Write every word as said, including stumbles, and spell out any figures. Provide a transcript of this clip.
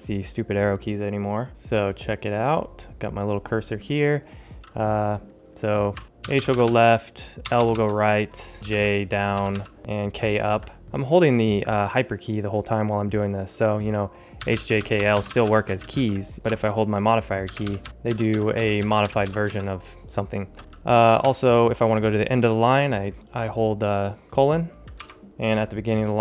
the stupid arrow keys anymore. So check it out. Got my little cursor here. Uh, so H will go left, L will go right, J down, and K up. I'm holding the uh, hyper key the whole time while I'm doing this. So, you know, H, J, K, L still work as keys, but if I hold my modifier key, they do a modified version of something. Uh, also, if I want to go to the end of the line, I, I hold uh, colon, and at the beginning of the line,